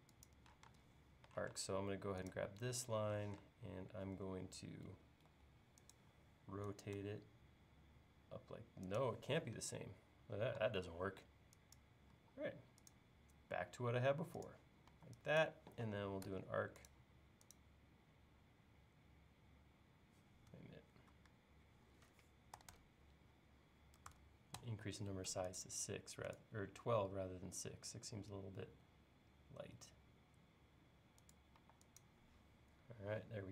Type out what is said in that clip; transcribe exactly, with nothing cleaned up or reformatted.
arc. So I'm going to go ahead and grab this line and I'm going to rotate it up like, no, it can't be the same. That, that doesn't work. All right, back to what I had before, like that, and then we'll do an arc. Wait a minute. Increase the number size to six rather, or twelve rather than six. Six seems a little bit light. All right, there we go.